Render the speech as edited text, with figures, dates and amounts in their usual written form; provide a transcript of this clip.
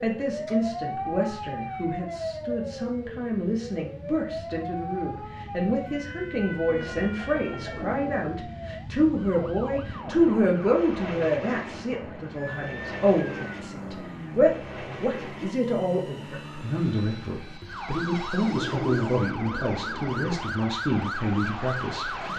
At this instant, Western, who had stood some time listening, burst into the room, and with his hunting voice and phrase cried out, "To her, boy, to her, go to her, that's it, little Huddings, oh, that's it. Well, what, is it all over?" No, Director, but it would only struggle the body in place till the rest of my scheme came into practice.